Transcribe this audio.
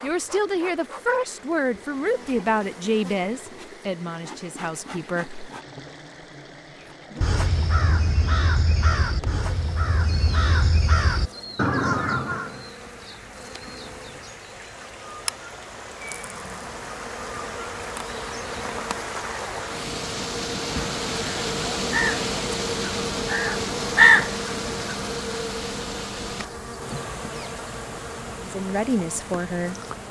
You're still to hear the first word from Ruthie about it, Jabez, admonished his housekeeper. In readiness for her,